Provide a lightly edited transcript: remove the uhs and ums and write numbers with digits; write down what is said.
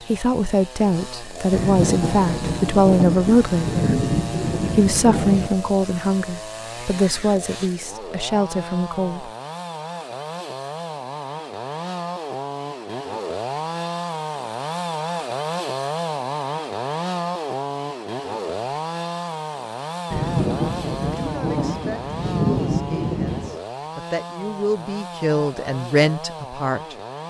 He thought without doubt that it was, in fact, the dwelling of a roadlander. He was suffering from cold and hunger, but this was, at least, a shelter from the cold. That you will be killed and rent apart.